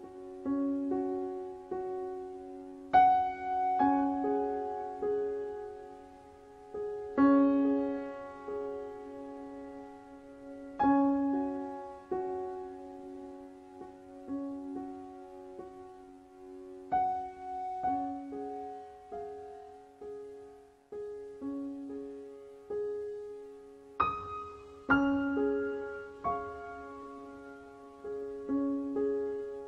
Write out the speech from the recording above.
(no speech)